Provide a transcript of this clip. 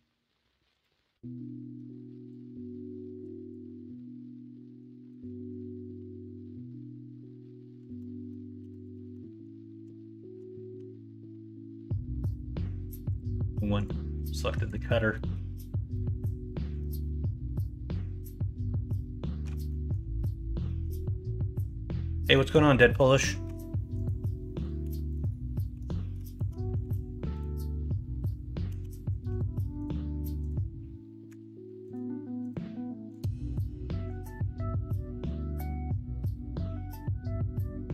One selected the cutter. Hey, what's going on, Dead Polish?